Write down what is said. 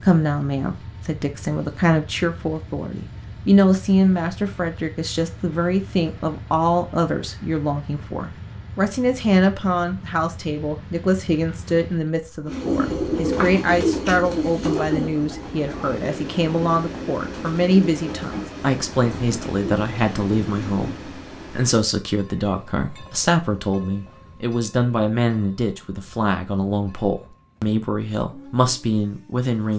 "Come now, ma'am," said Dixon with a kind of cheerful authority. "You know, seeing Master Frederick is just the very thing of all others you're longing for." Resting his hand upon the house table, Nicholas Higgins stood in the midst of the floor, his great eyes startled open by the news he had heard as he came along the court from many busy tongues. I explained hastily that I had to leave my home, and so secured the dog cart. A sapper told me it was done by a man in a ditch with a flag on a long pole. Maybury Hill must be within range